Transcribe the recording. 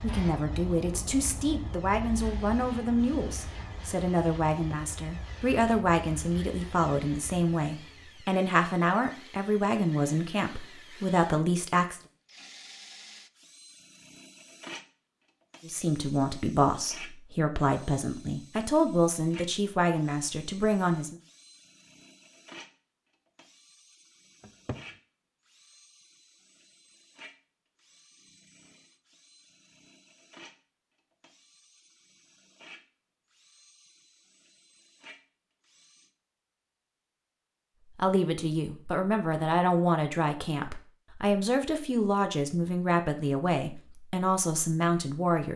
"We can never do it. It's too steep. The wagons will run over the mules," said another wagon master. 3 other wagons immediately followed in the same way, and in half an hour, every wagon was in camp, without the least accident. "You seem to want to be boss," he replied pleasantly. I told Wilson, the chief wagon master, to bring on his... "I'll leave it to you, but remember that I don't want a dry camp." I observed a few lodges moving rapidly away, and also some mounted warriors.